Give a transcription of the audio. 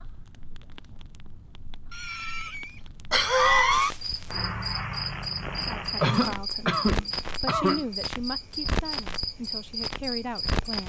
said Carlton, but she knew that she must keep silent until she had carried out her plan.